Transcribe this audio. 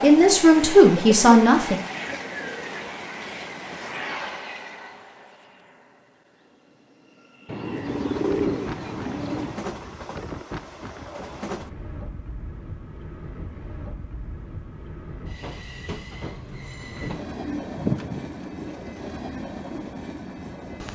In this room, too, he saw nothing.